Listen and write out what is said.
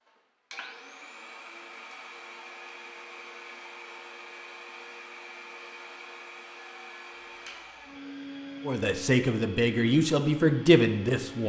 For the sake of the beggar, you shall be forgiven this one.